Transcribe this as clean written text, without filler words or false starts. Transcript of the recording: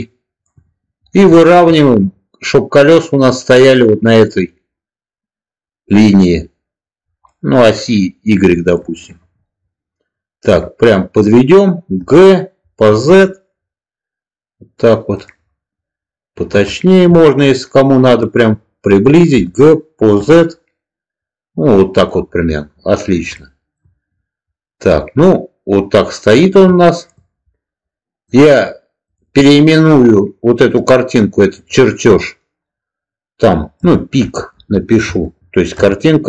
И выравниваем, чтобы колеса у нас стояли вот на этой линии. Ну, оси Y, допустим. Так, прям подведем G по Z. Вот так вот. Поточнее можно, если кому надо прям приблизить. G по Z. Ну, вот так вот примерно. Отлично. Так, ну, вот так стоит он у нас. Я переименую вот эту картинку, этот чертеж. Там, ну, пик напишу. То есть картинка